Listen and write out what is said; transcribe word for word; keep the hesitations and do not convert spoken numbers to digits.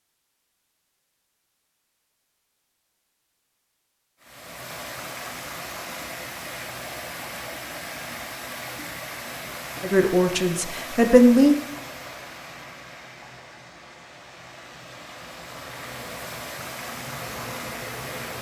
Orchards had been leaned